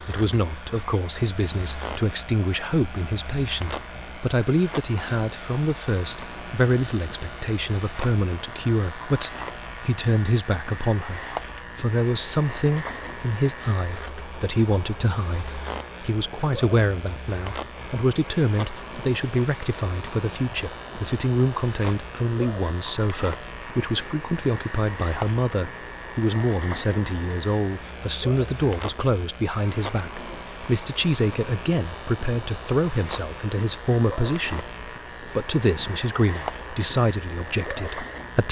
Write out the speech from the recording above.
It was not, of course, his business to extinguish hope in his patient, but I believe that he had from the first very little expectation of a permanent cure. But he turned his back upon her, for there was something in his eye that he wanted to hide. He was quite aware of that now, and was determined that they should be rectified for the future. The sitting-room contained only one sofa, which was frequently occupied by her mother, who was more than 70 years old. As soon as the door was closed behind his back, Mr. Cheesacre again prepared to throw himself into his former position, but to this Mrs. Greenow decidedly objected. At